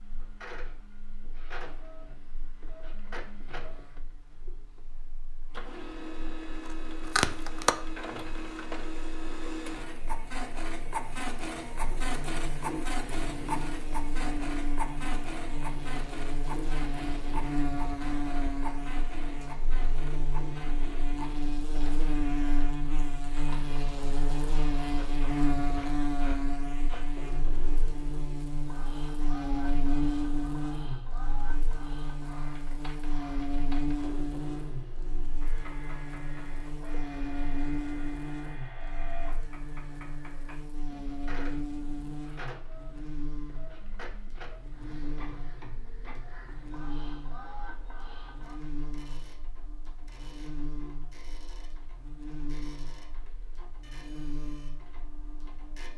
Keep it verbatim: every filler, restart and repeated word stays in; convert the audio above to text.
(no speech)